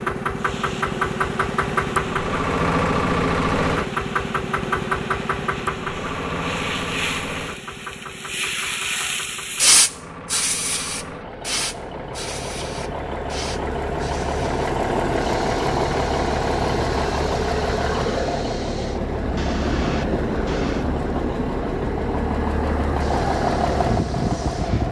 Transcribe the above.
(no speech)